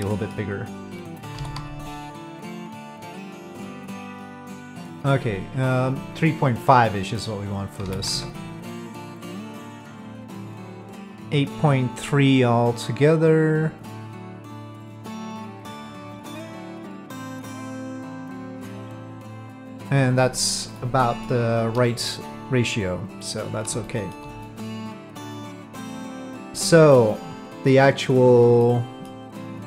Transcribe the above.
A little bit bigger. Okay, 3.5-ish is what we want for this. 8.3 altogether. And that's about the right ratio, so that's okay. So, the actual